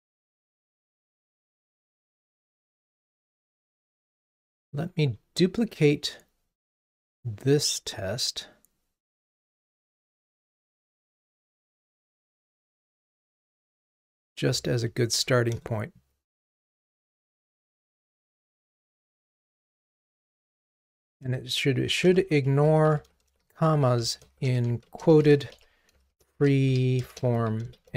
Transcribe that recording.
Let me duplicate this test. Just as a good starting point. And it should ignore commas in quoted free form